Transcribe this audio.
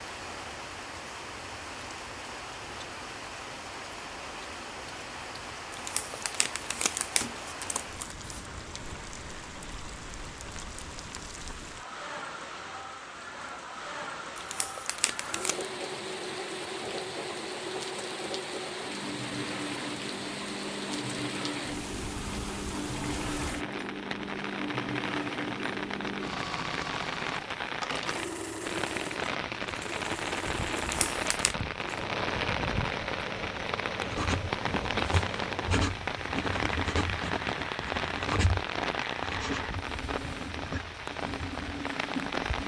(no speech)